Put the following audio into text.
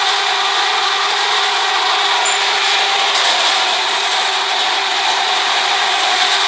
(no speech)